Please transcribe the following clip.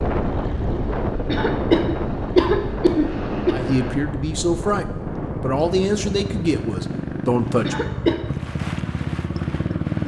Why he appeared to be so frightened, but all the answer they could get was, "Don't touch me."